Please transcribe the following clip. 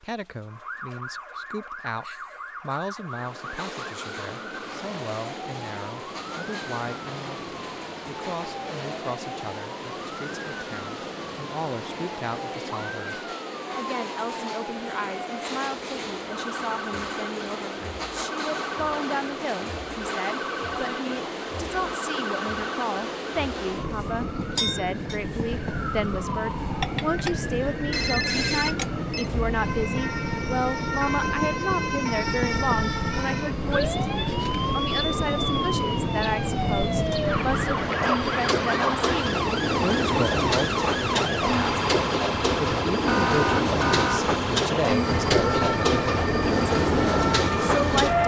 Catacomb means scooped out. Miles and miles of passages are there, some low and narrow, others wide and lofty. They cross and recross each other like the streets of a town, and all are scooped out of the solid earth. Again Elsie opened her eyes and smiled quickly as she saw him bending over her. She would have fallen down the hill, he said, but he did not see what made her fall. "Thank you, Papa," she said, gratefully, then whispered, "Won't you stay with me till tea time, if you are not busy?" "Well, Mamma, I had not been there very long when I heard voices moving, on the other side of some bushes that I supposed must have been prevented them from seeing me." Those were all Tabitha and Emily heard, for the creaking of bridges was the sound which they instead had heard. It was a dream, so like